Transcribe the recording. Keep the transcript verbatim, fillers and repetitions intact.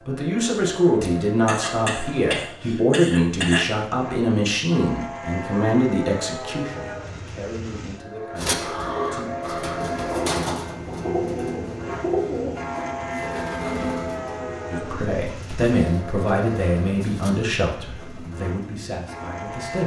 But the usurper's cruelty did not stop here. He ordered me to be shot up in a machine and commanded the executioner to carry me into the country. Pray. The men, provided they may be under shelter, they would be satisfied with the state.